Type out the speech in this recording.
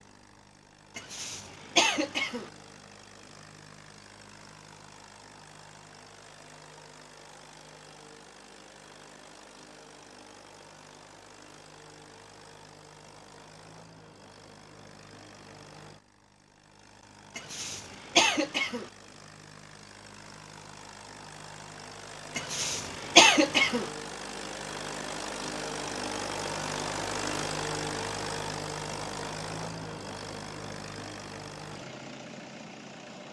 (no speech)